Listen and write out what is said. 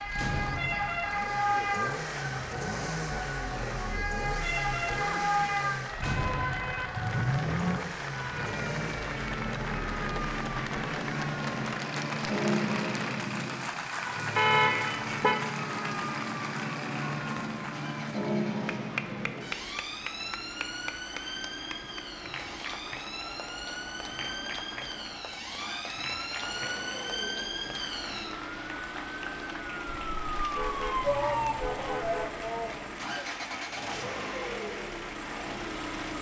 (no speech)